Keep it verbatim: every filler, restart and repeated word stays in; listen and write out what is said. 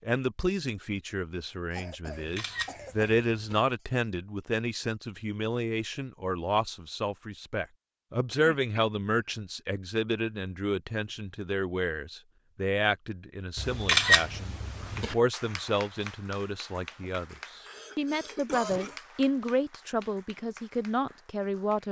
And the pleasing feature of this arrangement is that it is not attended with any sense of humiliation or loss of self-respect. Observing how the merchants exhibited and drew attention to their wares, they acted in a similar fashion to force themselves into notice like the others. He met the brother in great trouble because he could not carry water